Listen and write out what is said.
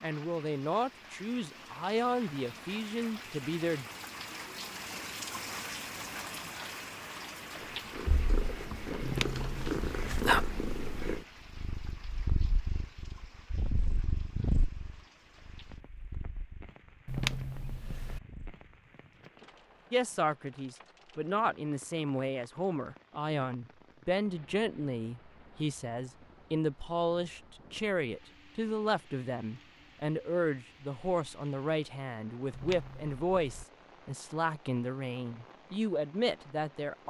And will they not choose Ion the Ephesian to be their... Yes, Socrates, but not in the same way as Homer. Ion, bend gently, he says, in the polished chariot to the left of them, and urge the horse on the right hand with whip and voice, and slacken the rein. You admit that there